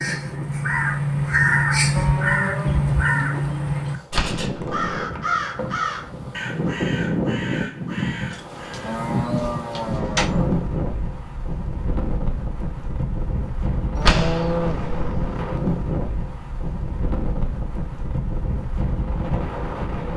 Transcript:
(no speech)